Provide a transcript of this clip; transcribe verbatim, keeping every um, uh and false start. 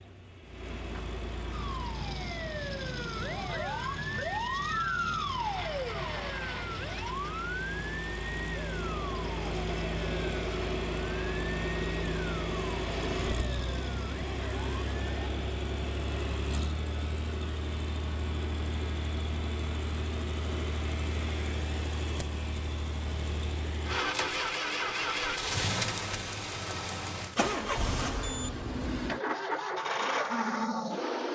(no speech)